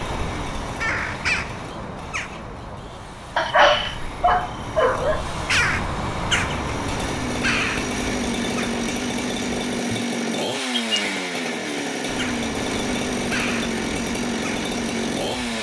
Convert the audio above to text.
(no speech)